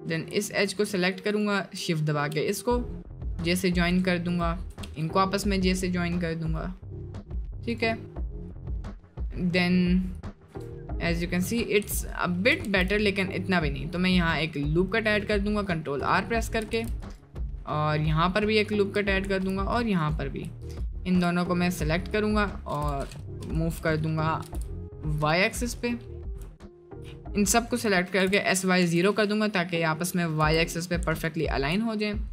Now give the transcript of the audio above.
Then इस as को select करूँगा, शिफ्ट दबा के इसको जैसे ज्वाइन कर दूँगा, इनको आपस में जैसे ज्वाइन कर दूँगा, ठीक है। Then as you can see it's a bit better, लेकिन इतना भी नहीं। तो मैं यहाँ एक लूप कट ऐड कर दूँगा कंट्रोल R प्रेस करके, और यहाँ पर भी एक लूप कट ऐड कर दूँगा, और यहाँ पर भी इन दोनों को मैं सेलेक्ट करूँगा और मूव कर दूँगा Y एक्सिस पे। इन सब को सेलेक्ट करके SY 0 कर दूँगा ताकि आपस में Y एक्सिस पे परफेक्टली अलाइन हो जाए।